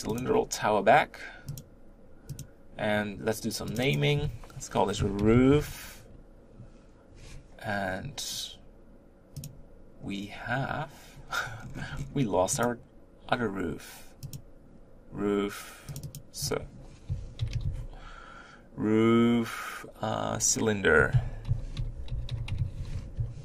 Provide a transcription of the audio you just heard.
cylindrical tower back. And let's do some naming. Let's call this roof. And we have we lost our other roof. So roof cylinder.